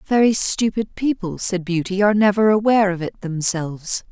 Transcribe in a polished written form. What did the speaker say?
Very stupid people, said Beauty, are never aware of it themselves.